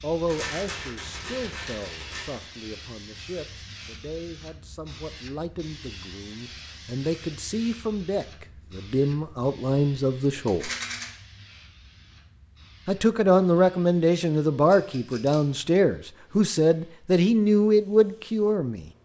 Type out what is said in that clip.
Although ashes still fell softly upon the ship, the day had somewhat lightened the gloom, and they could see from deck the dim outlines of the shore. I took it on the recommendation of the barkeeper downstairs, who said that he knew it would cure me.